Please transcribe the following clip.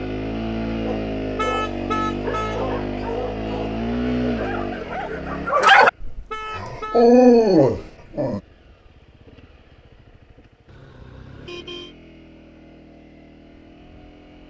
(no speech)